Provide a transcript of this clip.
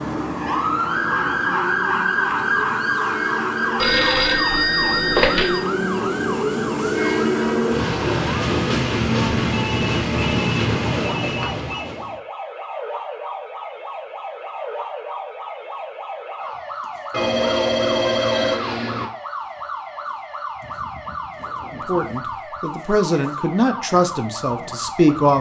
Important that the president could not trust himself to speak